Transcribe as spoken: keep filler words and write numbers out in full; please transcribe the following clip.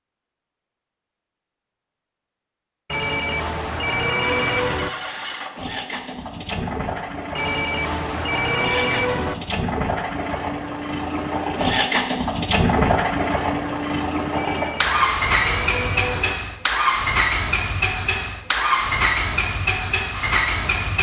(no speech)